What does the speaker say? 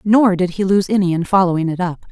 nor did he lose any in following it up.